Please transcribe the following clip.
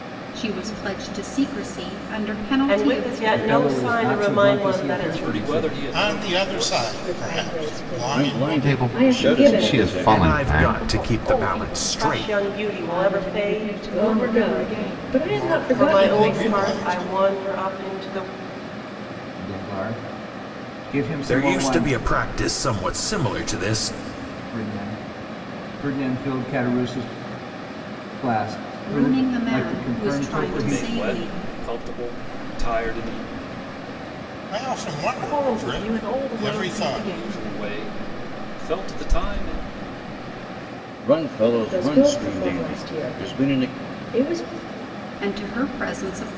She was pledged to secrecy under penalty and witness yet no sign to remind one that it's pretty weather. On the other side, perhaps. Line table. She has fallen back. I've got to keep the balance straight. Young beauty will ever fade to overdone. But I have not forgotten. For my old heart, I wander up into the. There used to be a practice somewhat similar to this. Ferdinand filled Catarus's flask. Ruining the man who was trying to save me. Comfortable, tired, and I often wonder over it. Every thought. Away. Felt at the time. Run, fellows, run, Scream Dandy. There's been an. It was. And to her presence of